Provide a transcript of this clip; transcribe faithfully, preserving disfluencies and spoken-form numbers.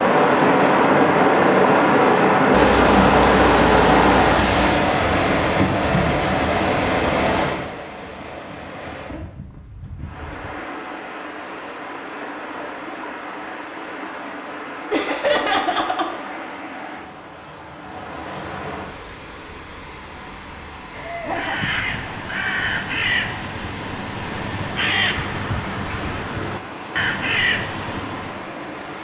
(no speech)